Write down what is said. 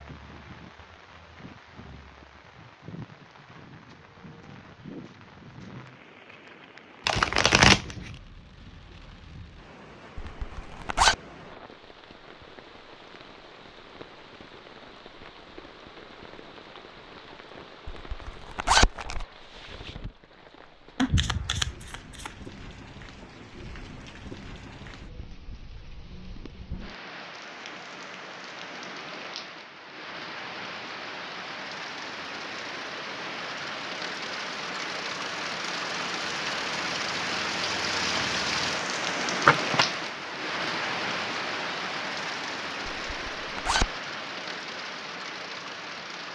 (no speech)